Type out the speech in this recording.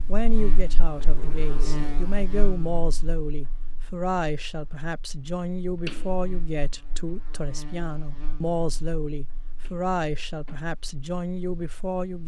When you get out of the gates, you may go more slowly, for I shall perhaps join you before you get to Torrespiano. More slowly, for I shall perhaps join you before you